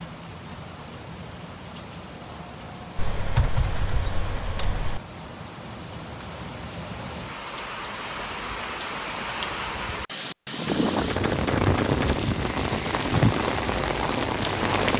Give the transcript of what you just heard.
(no speech)